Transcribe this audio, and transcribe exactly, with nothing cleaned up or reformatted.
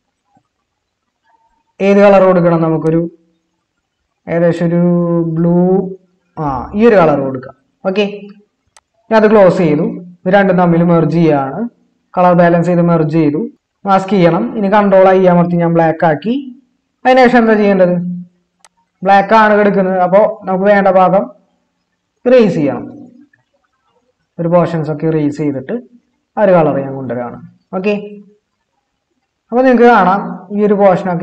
ഏത് കളർ കൊടുക്കണം? നമുക്കൊരു ഏകദേശം ഒരു ബ്ലൂ, ആ ഈ ഒരു കളർ കൊടുക്കാം. ഓക്കെ, ഞാൻ അത് ക്ലോസ് ചെയ്തു. ഇത് രണ്ടും തമ്മിൽ മെർജ് ചെയ്യാണ്. കളർ ബാലൻസ് ചെയ്ത് മെർജ് ചെയ്തു. മാസ്ക് ചെയ്യണം. ഇനി കൺട്രോൾ ആയി അമർത്തി ഞാൻ ബ്ലാക്ക് ആക്കി. അതിനുശേഷം എന്താ ചെയ്യേണ്ടത്? ബ്ലാക്ക് ആണ് കിടക്കുന്നത്. അപ്പോൾ നമുക്ക് വേണ്ട ഭാഗം ഇറേസ് ചെയ്യണം. ഒരു പോർഷൻസ് ഒക്കെ ഇറേസ് ചെയ്തിട്ട് ആ ഒരു കളർ ഞാൻ കൊണ്ടുവരാണ്. ഓക്കെ, അപ്പോൾ നിങ്ങൾക്ക് കാണാം ഈ ഒരു പോർഷനൊക്കെ